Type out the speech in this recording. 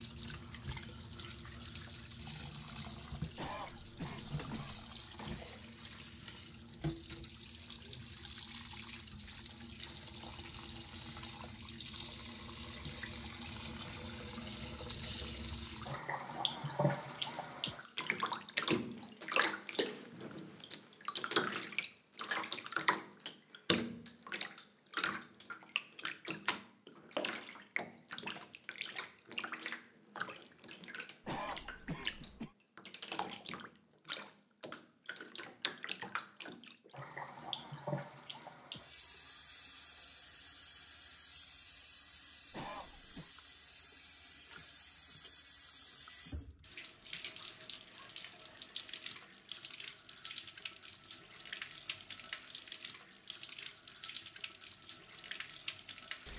(no speech)